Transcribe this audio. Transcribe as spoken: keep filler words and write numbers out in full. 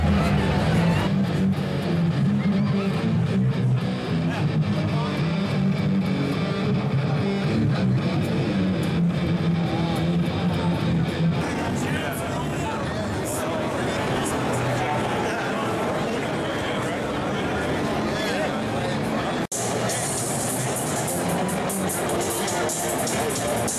(no speech)